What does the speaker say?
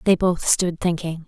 They both stood thinking.